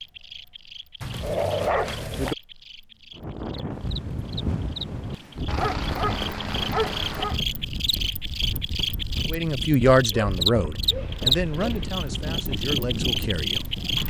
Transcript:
Waiting a few yards down the road, and then run to town as fast as your legs will carry you.